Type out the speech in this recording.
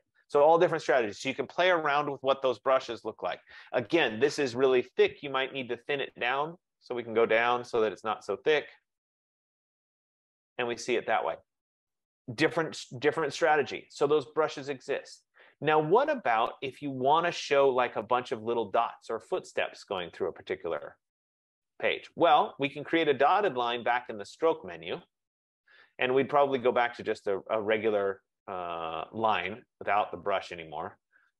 So all different strategies. So you can play around with what those brushes look like. Again, this is really thick. You might need to thin it down. So we can go down so that it's not so thick. And we see it that way. Different strategy. So those brushes exist. Now, what about if you want to show like a bunch of little dots or footsteps going through a particular page? Well, we can create a dotted line back in the stroke menu. And we'd probably go back to just a regular line without the brush anymore.